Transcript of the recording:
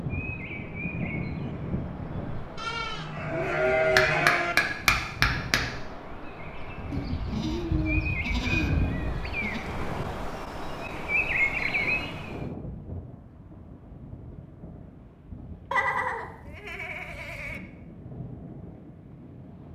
(no speech)